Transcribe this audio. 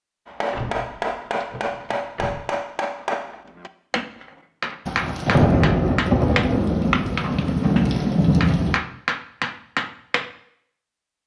(no speech)